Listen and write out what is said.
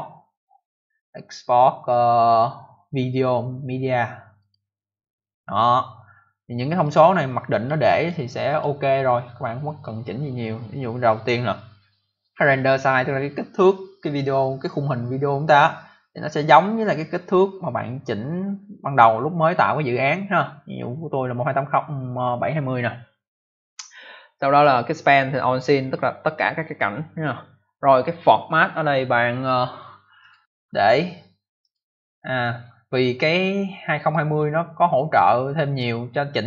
export video media. Đó, thì những cái thông số này mặc định nó để thì sẽ ok rồi, các bạn không có cần chỉnh gì nhiều. Ví dụ đầu tiên là cái render size, tức là cái kích thước cái video, cái khung hình video của chúng ta thì nó sẽ giống với là cái kích thước mà bạn chỉnh ban đầu lúc mới tạo cái dự án ha. Ví dụ của tôi là 1280x720 nè. Sau đó là cái span thì on scene, tức là tất cả các cái cảnh nha. Rồi cái format ở đây bạn để vì cái 2020 nó có hỗ trợ thêm nhiều cho chỉnh